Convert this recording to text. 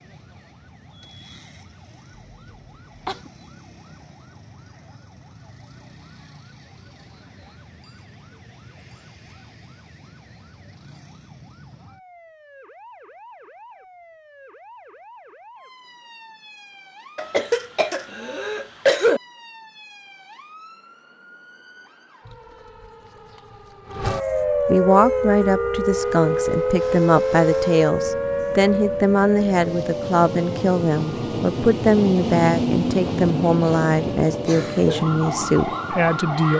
We walked right up to the skunks and picked them up by the tails, then hit them on the head with a club and kill them, or put them in the bag and take them home alive as the occasion may suit. Had to deal.